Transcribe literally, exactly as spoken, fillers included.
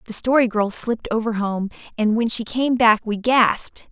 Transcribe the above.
The story girl slipped over home, and when she came back, we gasped.